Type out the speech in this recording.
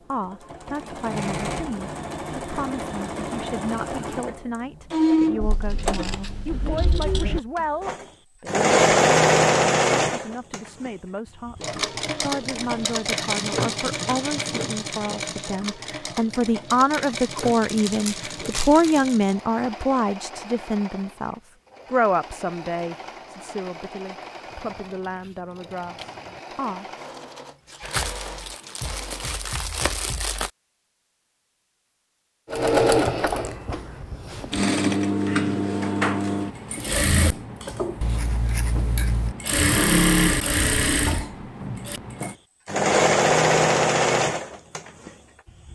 Ah, that's quite another thing. I promise you that you should not be killed tonight, but you will go tomorrow. You boys might wish as well. It's enough to dismay the most heartless. Charges, Monsieur the Cardinal, are forever seeking quarrels with them, and for the honor of the corps even, the poor young men are obliged to defend themselves. Grow up some day, said Cyril bitterly, plumping the lamb down on the grass. Ah.